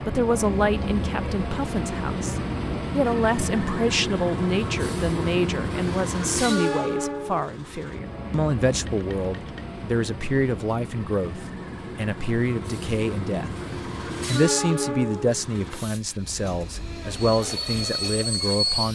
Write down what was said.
but there was a light in Captain Puffin's house. He had a less impressionable nature than the Major and was in so many ways far inferior. In the animal and vegetable world, there is a period of life and growth, and a period of decay and death. And this seems to be the destiny of planets themselves, as well as the things that live and grow upon